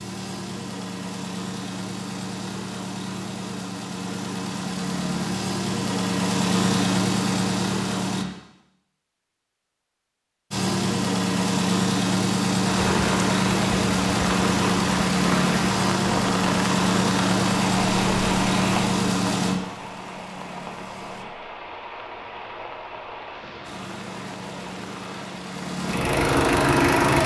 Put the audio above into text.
(no speech)